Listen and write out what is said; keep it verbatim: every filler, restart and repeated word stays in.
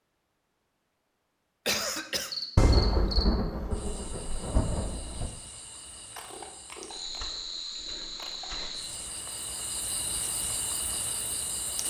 (no speech)